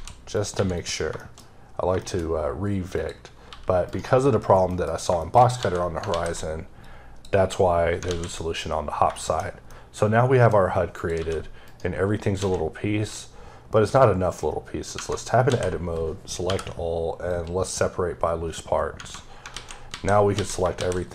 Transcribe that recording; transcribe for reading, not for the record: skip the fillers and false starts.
just to make sure. I like to re-vict, but because of the problem that I saw in Boxcutter on the horizon, that's why there's a solution on the hop side. So now we have our HUD created and everything's a little piece, but it's not enough little pieces. Let's tap into edit mode, select all, and let's separate by loose parts. Now we can select everything.